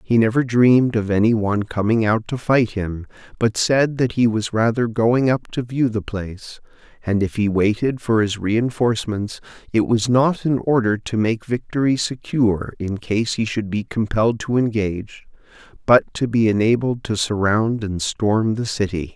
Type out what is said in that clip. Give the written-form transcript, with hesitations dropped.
He never dreamed of anyone coming out to fight him, but said that he was rather going up to view the place, and if he waited for his reinforcements, it was not in order to make victory secure in case he should be compelled to engage, but to be enabled to surround and storm the city.